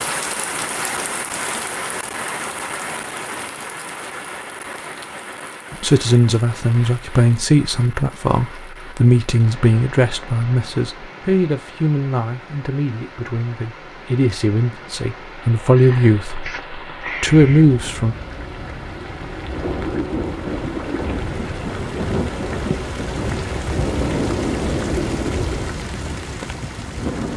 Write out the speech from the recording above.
Citizens of Athens occupying seats on the platform, the meetings being addressed by Messrs. Period of human life intermediate between the idiocy of infancy and the folly of youth, 2 removes from